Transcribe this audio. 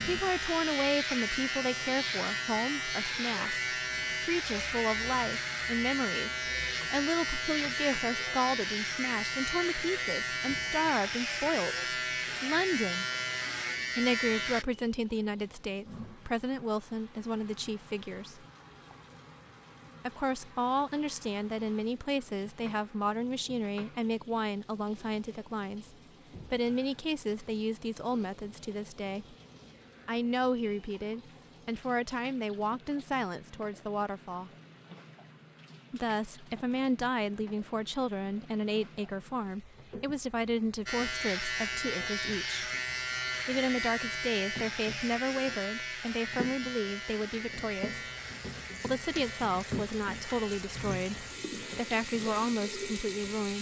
People are torn away from the people they care for, homes are smashed, creatures full of life and memories, and little peculiar gifts are scalded and smashed and torn to pieces and starved and spoiled. London! In a group representing the United States, President Wilson is one of the chief figures. Of course, all understand that in many places they have modern machinery and make wine along scientific lines, but in many cases they use these old methods to this day. "I know," he repeated, and for a time they walked in silence towards the waterfall. Thus, if a man died leaving 4 children and an 8-acre farm, it was divided into 4 strips of 2 acres each. Even in the darkest days, their faith never wavered, and they firmly believed they would be victorious. While the city itself was not totally destroyed, the factories were almost completely ruined.